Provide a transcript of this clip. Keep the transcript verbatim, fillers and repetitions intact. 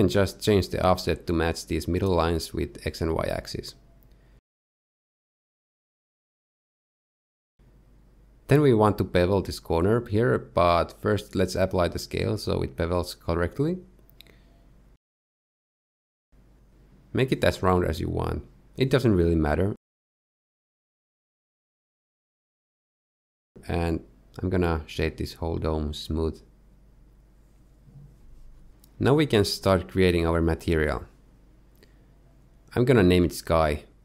and just change the offset to match these middle lines with X and Y axis. Then we want to bevel this corner here, but first let's apply the scale so it bevels correctly. Make it as round as you want. It doesn't really matter. And I'm gonna shade this whole dome smooth. Now we can start creating our material. I'm gonna name it Sky.